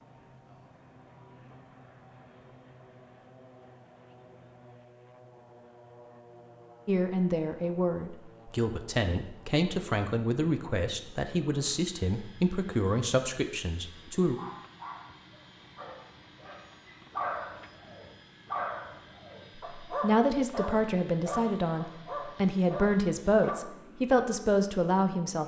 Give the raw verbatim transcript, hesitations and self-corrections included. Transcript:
Oo. Here and there a word. Gilbert Tennant came to Franklin with a request that he would assist him in procuring subscriptions to a Now that his departure had been decided on, and he had burned his boats, he felt disposed to allow himself